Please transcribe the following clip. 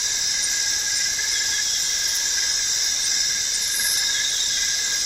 (no speech)